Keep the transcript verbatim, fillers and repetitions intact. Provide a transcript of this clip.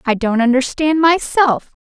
I don't understand myself.